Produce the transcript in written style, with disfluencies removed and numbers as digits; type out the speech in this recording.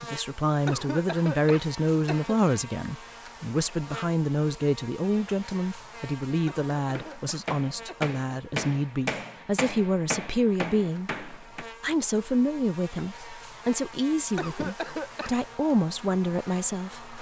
At this reply Mr. Witherden buried his nose in the flowers again, and whispered behind the nosegay to the old gentleman that he believed the lad was as honest a lad as need be. As if he were a superior being. I'm so familiar with him, and so easy with him, that I almost wonder at myself.